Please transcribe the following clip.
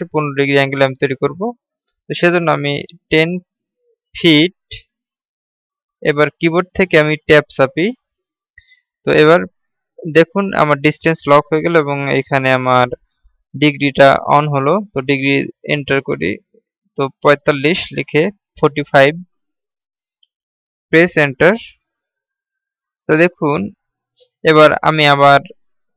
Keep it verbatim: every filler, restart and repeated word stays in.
পনেরো degree angle আমি তৈরি করব। তো সেজন্য আমি টেন ফিট, এবার কিবোর্ড থেকে আমি ট্যাব চাপি। তো এবার দেখুন আমার ডিসটেন্স লক হয়ে গেল এবং এখানে আমার ডিগ্রিটা অন হলো। তো ডিগ্রি এন্টার করি, তো পঁয়তাল্লিশ লিখে ফর্টি ফাইভ প্রেস এন্টার। তো দেখুন এবার আমি আবার